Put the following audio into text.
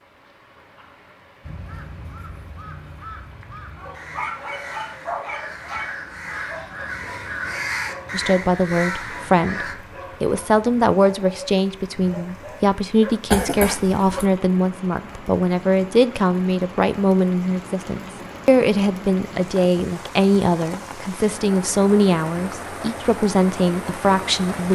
Understood by the word friend. It was seldom that words were exchanged between them. The opportunity came scarcely oftener than once a month, but whenever it did come, it made a bright moment in her existence. Here it had been a day like any other, consisting of so many hours, each representing a fraction of the